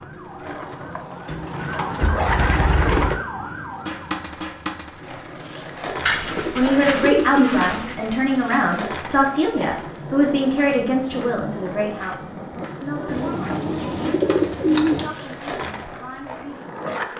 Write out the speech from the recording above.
When he heard a great outcry, and turning around, saw Celia, who was being carried against her will into the great house. No,